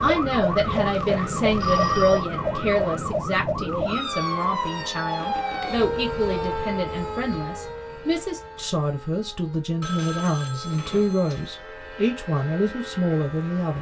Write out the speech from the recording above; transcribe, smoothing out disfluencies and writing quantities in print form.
I know that had I been a sanguine, brilliant, careless, exacting, handsome, romping child, though equally dependent and friendless, Mrs. Side of her stood the gentlemen at arms in 2 rows, each one a little smaller than the other.